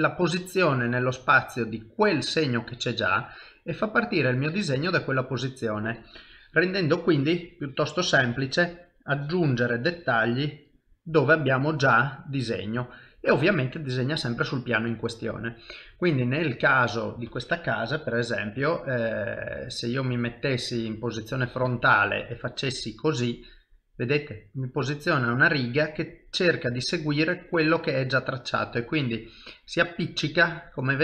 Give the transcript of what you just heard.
la posizione nello spazio di quel segno che c'è già e fa partire il mio disegno da quella posizione, rendendo quindi piuttosto semplice aggiungere dettagli dove abbiamo già disegno, e ovviamente disegna sempre sul piano in questione. Quindi nel caso di questa casa, per esempio, se io mi mettessi in posizione frontale e facessi così, vedete, mi posiziona una riga che cerca di seguire quello che è già tracciato e quindi si appiccica, come vedete,